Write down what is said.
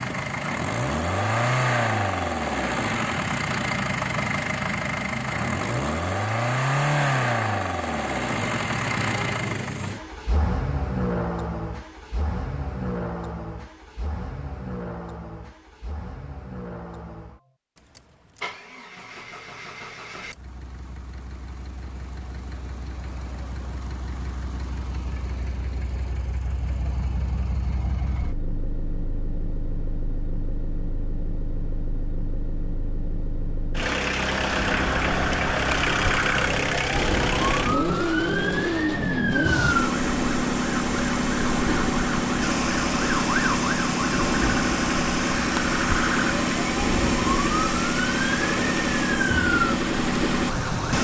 (no speech)